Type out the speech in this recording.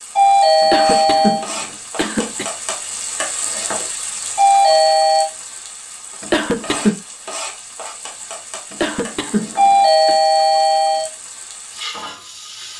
(no speech)